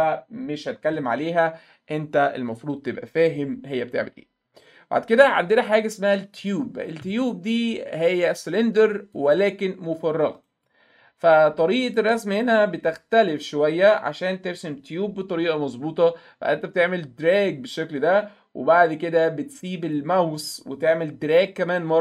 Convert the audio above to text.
مش هتكلم عليها، انت المفروض تبقى فاهم هي بتعمل ايه. بعد كده عندنا حاجه اسمها التيوب. التيوب دي هي سلندر ولكن مفرغه، فطريقه الرسم هنا بتختلف شويه عشان ترسم تيوب بطريقه مظبوطه. فانت بتعمل دراج بالشكل ده، وبعد كده بتسيب الماوس وتعمل دراج كمان مره